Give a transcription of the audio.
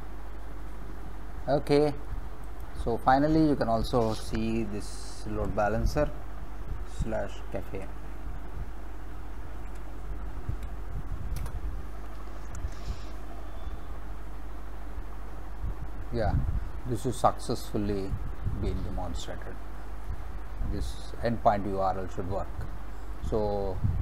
Okay, so finally you can also see this load balancer / cafe. Yeah, this is successfully been demonstrated. This endpoint URL should work. So